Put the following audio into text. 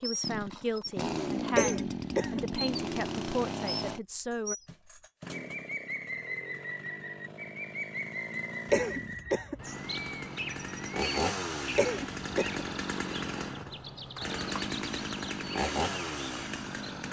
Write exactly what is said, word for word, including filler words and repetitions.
He was found guilty and hanged, and the painter kept the portrait that had so...